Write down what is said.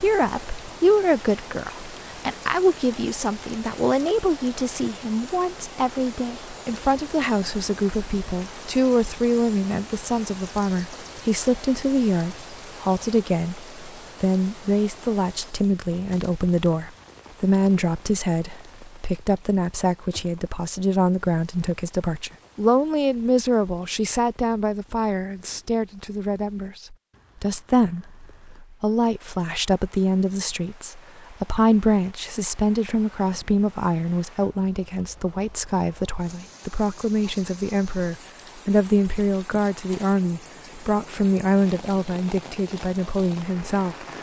Cheer up, you are a good girl, and I will give you something that will enable you to see him once every day." In front of the house was a group of people, 2 or 3 living men, the sons of the farmer. He slipped into the yard, halted again, then raised the latch timidly and opened the door. The man dropped his head, picked up the knapsack which he had deposited on the ground, and took his departure. Lonely and miserable, she sat down by the fire and stared into the red embers. Just then a light flashed up at the end of the streets. A pine branch, suspended from a crossbeam of iron, was outlined against the white sky of the twilight. The proclamations of the Emperor and of the Imperial Guard to the army, brought from the island of Elba and dictated by Napoleon himself,